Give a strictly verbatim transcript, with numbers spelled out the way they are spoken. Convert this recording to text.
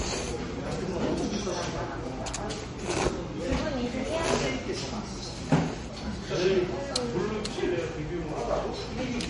(no speech)